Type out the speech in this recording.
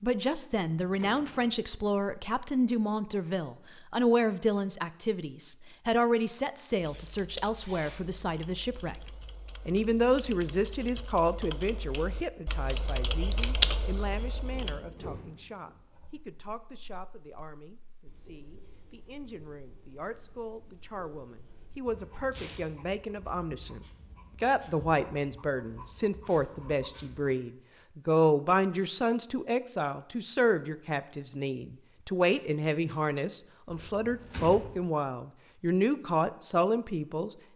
But just then, the renowned French explorer Captain Dumont d'Urville, unaware of Dillon's activities, had already set sail to search elsewhere for the site of the shipwreck. And even those who resisted his call to adventure were hypnotized by his easy and lavish manner of talking shop. He could talk the shop of the army, the sea, the engine room, the art school, the charwoman. He was a perfect young Bacon of omniscience. Pick up the white man's burden, send forth the best ye breed. Go, bind your sons to exile, to serve your captives' need, to wait in heavy harness on fluttered folk and wild, your new-caught sullen peoples,